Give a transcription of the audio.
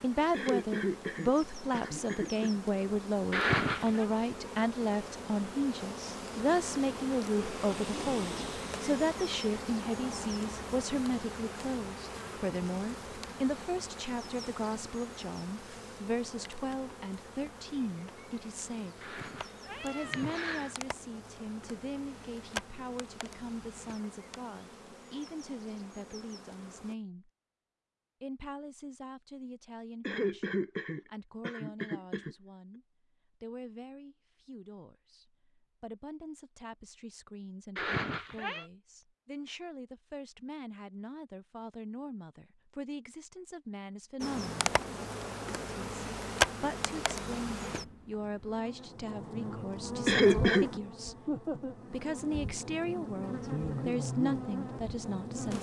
In bad weather, both flaps of the gangway were lowered on the right and left on hinges, thus making a roof over the hold, so that the ship in heavy seas was hermetically closed. Furthermore, in the first chapter of the Gospel of John, verses 12 and 13, it is said, "But as many as received him, to them gave he power to become the sons of God, even to them that believed on his name." In palaces after the Italian fashion, and Corleone Lodge was one, there were very few doors, but abundance of tapestry screens and doorways. Then surely the first man had neither father nor mother, for the existence of man is phenomenal. But to explain it, you are obliged to have recourse to sensible figures, because in the exterior world there is nothing that is not sensible.